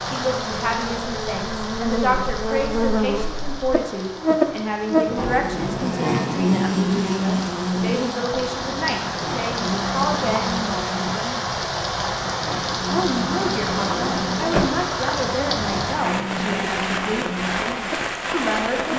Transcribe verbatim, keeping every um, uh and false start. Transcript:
He looked with happiness in the face, and the doctor praised her patience and fortitude, and having given directions concerning the treatment of the individual, bade his little patient good night, saying he would call again in the morning. "Oh no, dear papa, I would much rather bear it myself," she answered quickly. "Remember,